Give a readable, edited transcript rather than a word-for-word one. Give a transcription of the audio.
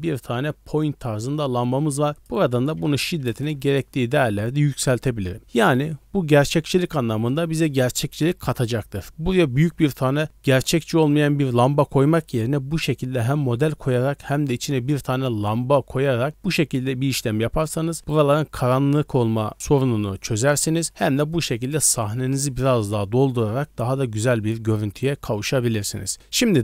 bir tane point tarzında lambamız var. Buradan da bunun şiddetini gerektiği değerlerde yükseltebilirim. Yani bu gerçekçilik anlamında bize gerçekçilik katacaktır. Buraya büyük bir tane gerçekçi olmayan bir lamba koymak yerine bu şekilde hem model koyarak hem de içine bir tane lamba koyarak bu şekilde bir işlem yaparsanız buraların karanlık olma sorununu çözersiniz. Hem de bu şekilde sahnenizi biraz daha doldurarak daha da güzel bir görüntüye kavuşabilirsiniz. Şimdi